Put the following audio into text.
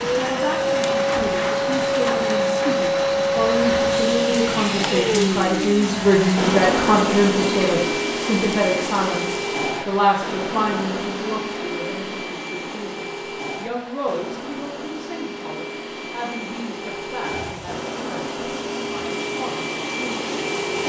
Transactions include the peacemaking speech following continuing conversations by Jews versus that continental sort of sympathetic silence, the last refinement and luxury of ancient patriotism. Young Rose came up in the same part, having been kept back from that expression by his father, King Henry.